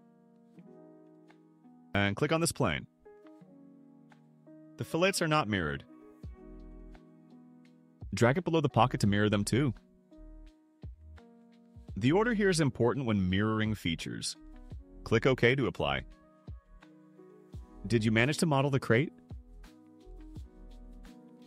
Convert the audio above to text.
And click on this plane. The fillets are not mirrored. Drag it below the pocket to mirror them too. The order here is important when mirroring features. Click OK to apply. Did you manage to model the crate?